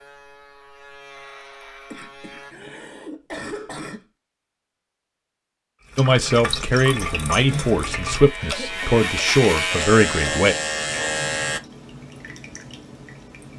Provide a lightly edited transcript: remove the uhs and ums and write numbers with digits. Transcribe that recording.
I feel myself carried with a mighty force and swiftness toward the shore a very great way.